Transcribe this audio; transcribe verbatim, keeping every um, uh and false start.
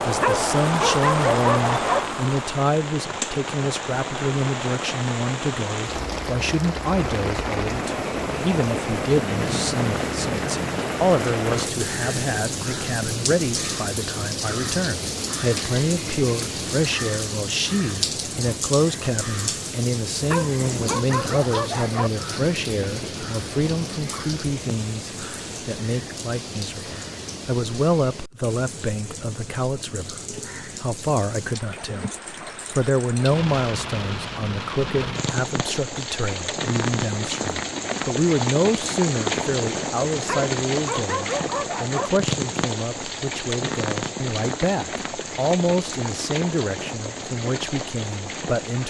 as the sun shone warm and the tide was taking us rapidly in the direction we wanted to go, why shouldn't I doze a little too? Even if we did lose some of the sightseeing. Oliver was to have had the cabin ready by the time I returned. I had plenty of pure, fresh air while she, in a closed cabin and in the same room with many others, had neither fresh air nor freedom from creepy things that make life miserable. I was well up the left bank of the Cowlitz River. How far I could not tell, for there were no milestones on the crooked, half-obstructed trail leading downstream. But we were no sooner fairly out of sight of the little village than the question came up which way to go, and right back, almost in the same direction from which we came, but into